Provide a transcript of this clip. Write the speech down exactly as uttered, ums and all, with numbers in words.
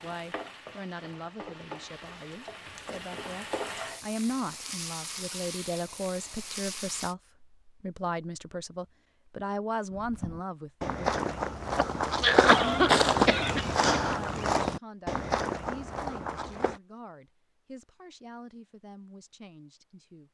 Why, you're not in love with your ladyship, are you? Said Lafayette. I am not in love with Lady Delacour's picture of herself, replied Mister Percival, but I was once in love with conduct. These claims to his regard, his partiality for them was changed into